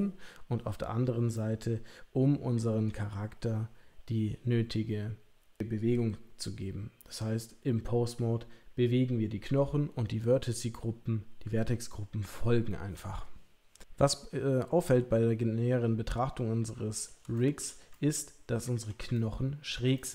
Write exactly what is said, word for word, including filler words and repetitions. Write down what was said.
und auf der anderen Seite, um unseren Charakter die nötige Bewegung zu geben. Das heißt, im Pose-Mode bewegen wir die Knochen und die Vertice-Gruppen, die Vertex-Gruppen folgen einfach. Was äh, auffällt bei der näheren Betrachtung unseres Rigs, ist, dass unsere Knochen schräg sind.